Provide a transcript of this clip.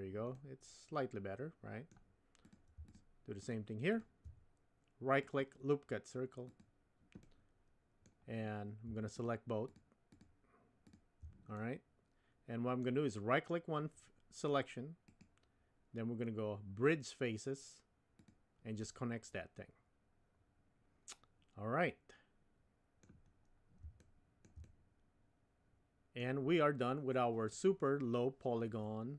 There you go. It's slightly better, right? Do the same thing here. Right click, loop cut circle. And I'm going to select both. All right. And what I'm going to do is right click one selection. Then we're going to go bridge faces and just connects that thing. All right. And we are done with our super low polygon